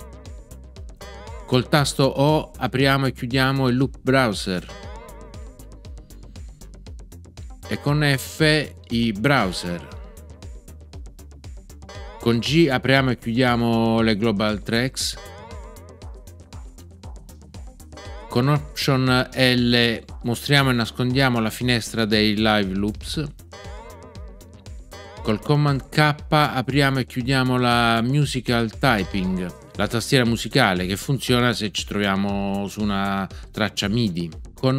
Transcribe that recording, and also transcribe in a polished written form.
Col tasto O apriamo e chiudiamo il loop browser e con F i browser. Con G apriamo e chiudiamo le global tracks. Con Option L mostriamo e nascondiamo la finestra dei live loops. Col Command K apriamo e chiudiamo la musical typing, la tastiera musicale che funziona se ci troviamo su una traccia MIDI. Con